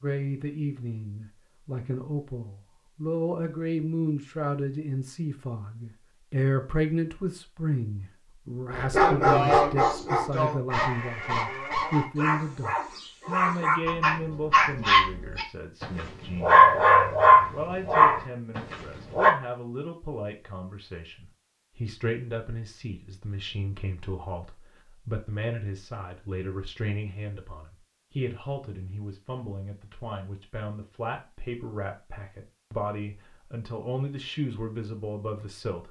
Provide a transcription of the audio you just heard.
Gray the evening, like an opal, lo, a gray moon shrouded in sea fog, air pregnant with spring, rasping sticks beside the laughing water, within the dark. Now my gay and nimble thimble-rigger, said Smith genially, while I take 10 minutes rest, we'll have a little polite conversation. He straightened up in his seat as the machine came to a halt, but the man at his side laid a restraining hand upon him. He had halted and he was fumbling at the twine which bound the flat, paper-wrapped packet body until only the shoes were visible above the silt,